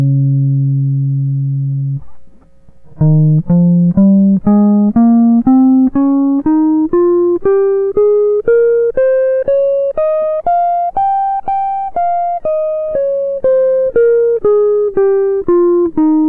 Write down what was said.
(no speech)